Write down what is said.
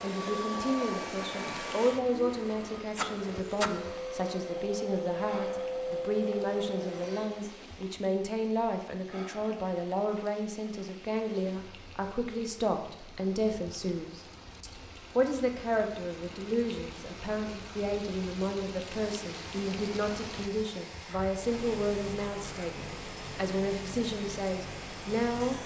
And to continue the question, all those automatic actions of the body, such as the beating of the heart, the breathing motions of the lungs, which maintain life and are controlled by the lower brain centers of ganglia, are quickly stopped, and death ensues. What is the character of the delusions apparently created in the mind of the person in the hypnotic condition by a simple word of mouth statement, as when a physician says, "Now